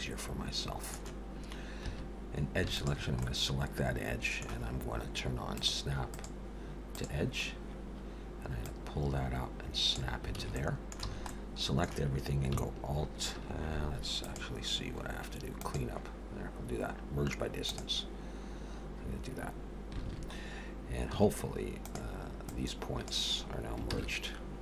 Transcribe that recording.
easier for myself. In edge selection, I'm going to select that edge, and I'm going to turn on snap to edge, and I'm going to pull that out and snap into there. Select everything and go Alt. Let's actually see what I have to do. Clean up. There, I'll do that. Merge by distance. I'm going to do that. And hopefully these points are now merged.